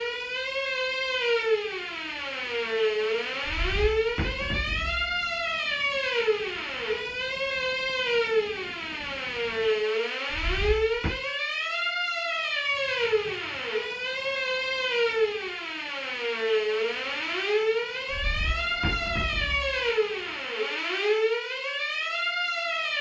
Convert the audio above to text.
(no speech)